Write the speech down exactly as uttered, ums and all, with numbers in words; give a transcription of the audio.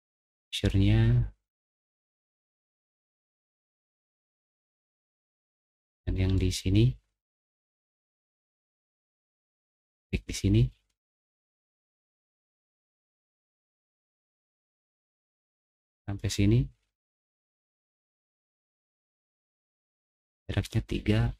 share-nya. Dan yang di sini klik di sini. Sampai sini. Jaraknya tiga.